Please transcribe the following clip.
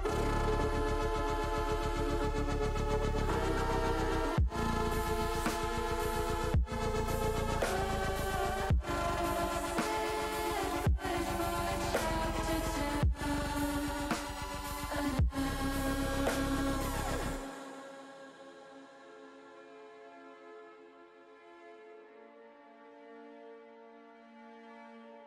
(no speech)